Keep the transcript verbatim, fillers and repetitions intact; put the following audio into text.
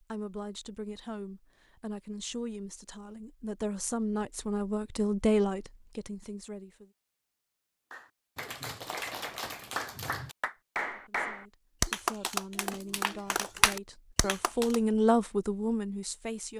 I'm obliged to bring it home, and I can assure you, Mister Tarling, that there are some nights when I work till daylight, getting things ready for the... The third man remaining unguarded prayed for falling in love with a woman whose face you